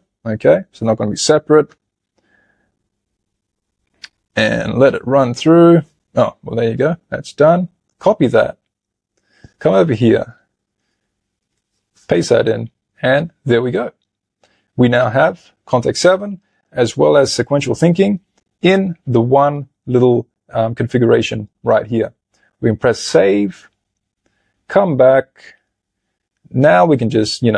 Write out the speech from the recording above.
Okay, so not going to be separate. And let it run through. Oh, well, there you go. That's done. Copy that. Come over here. Paste that in. And there we go. We now have context 7 as well as sequential thinking in the one little configuration right here. We can press save, come back. Now we can just,